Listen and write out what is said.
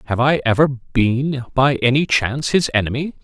Have I ever been, by any chance, his enemy?